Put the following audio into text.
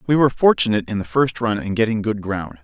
We were fortunate in the first run in getting good ground.